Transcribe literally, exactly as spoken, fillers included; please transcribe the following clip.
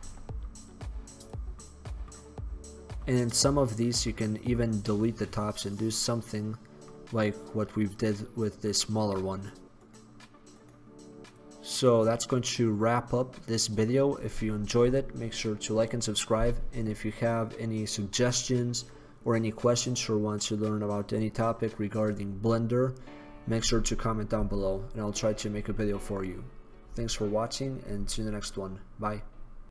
And in some of these you can even delete the tops and do something like what we've did with this smaller one. So that's going to wrap up this video. If you enjoyed it, make sure to like and subscribe, and if you have any suggestions or any questions or want to learn about any topic regarding Blender, make sure to comment down below and I'll try to make a video for you. Thanks for watching and see you in the next one. Bye.